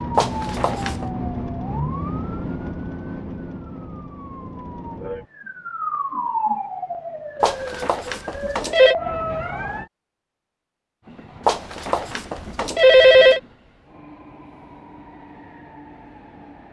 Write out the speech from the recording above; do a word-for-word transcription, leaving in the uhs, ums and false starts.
(no speech)